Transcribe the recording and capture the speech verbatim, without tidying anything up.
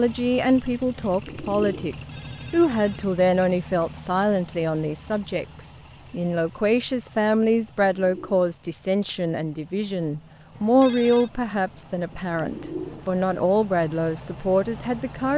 and people talked politics, who had till then only felt silently on these subjects. In loquacious families Bradlaugh caused dissension and division, more real perhaps than apparent, for not all Bradlaugh's supporters had the courage